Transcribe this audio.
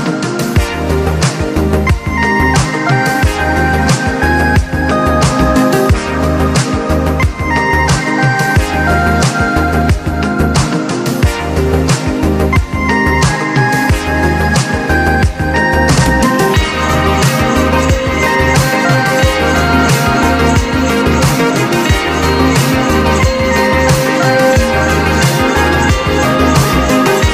(no speech)